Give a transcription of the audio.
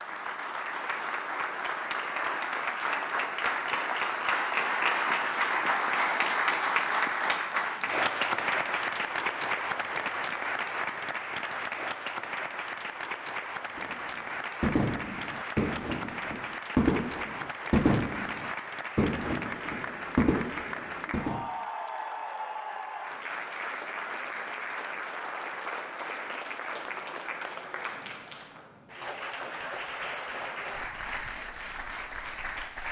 (no speech)